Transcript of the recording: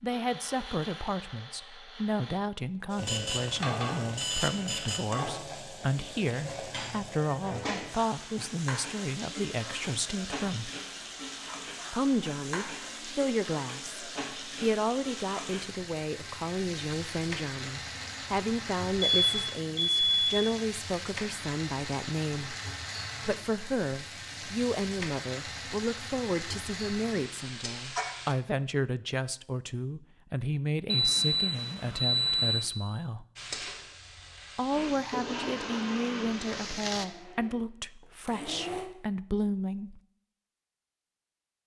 They had separate apartments, no doubt in contemplation of a more permanent divorce. And here, after all, I thought was the mystery of the extra stateroom. Come, Johnny, fill your glass. He had already got into the way of calling his young friend Johnny, having found that Mrs. Ames generally spoke of her son by that name. But for her, you and her mother will look forward to see her married someday. I ventured a jest or two, and he made a sickening attempt at a smile. All were habited in new winter apparel, and looked fresh and blooming.